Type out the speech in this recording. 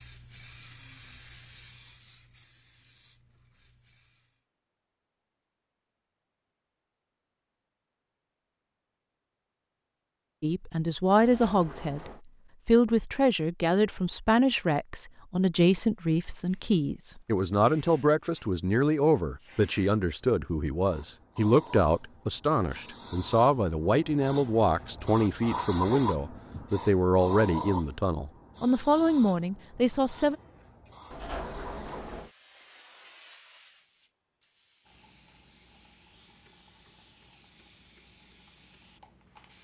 Deep and as wide as a hogshead, filled with treasure gathered from Spanish wrecks on adjacent reefs and keys. It was not until breakfast was nearly over that she understood who he was. He looked out, astonished, and saw by the white enameled walks 20 feet from the window that they were already in the tunnel. On the following morning, they saw 7...